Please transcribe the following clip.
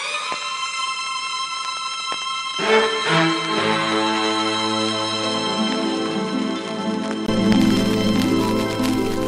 (no speech)